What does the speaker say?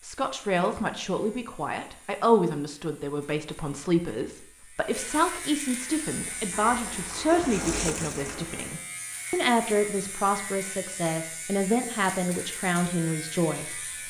Scotch rails might shortly be quiet. I always understood they were based upon sleepers. But if southeastern stiffens, advantage should certainly be taken of their stiffening. Soon after this prosperous success, an event happened which crowned Henry's joy.